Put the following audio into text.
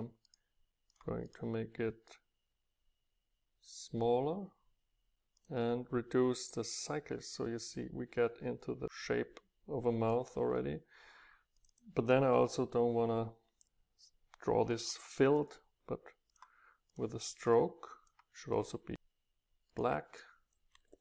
going to make it smaller and reduce the cycles. So you see we get into the shape of a mouth already. But then I also don't want to draw this filled, but with a stroke. Should also be black.